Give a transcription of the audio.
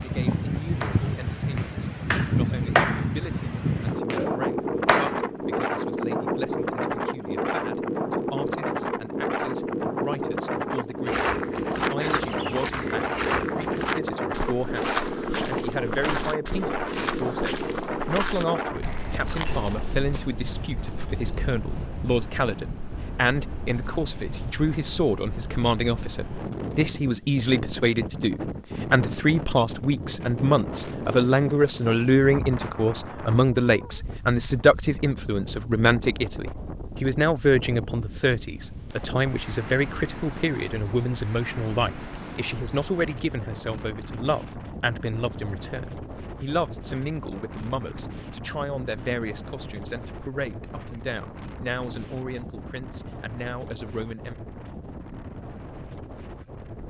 it gave innumerable entertainments, not only through the ability and to make rank, but because this was Lady Blessington's peculiar fad, to artists and actors and writers of all degrees. The Iron Duke was in fact a frequent visitor at Gore House, and he had a very high opinion of his daughter. Not long afterward, Captain Palmer fell into a dispute with his colonel, Lord Caledon, and, in the course of it, he drew his sword on his commanding officer. This he was easily persuaded to do, and the 3 past weeks and months of a languorous and alluring intercourse among the lakes and the seductive influence of romantic Italy. He was now verging upon the 30s, a time which is a very critical period in a woman's emotional life, if she has not already given herself over to love and been loved in return. He loved to mingle with the mummers, to try on their various costumes and to parade up and down, now as an Oriental prince and now as a Roman emperor.